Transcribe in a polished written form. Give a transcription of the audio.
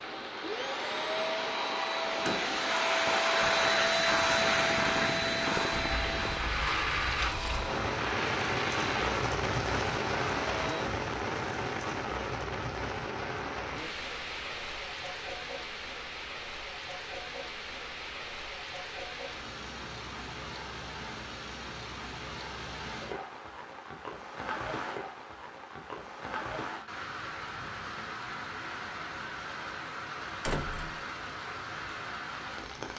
(no speech)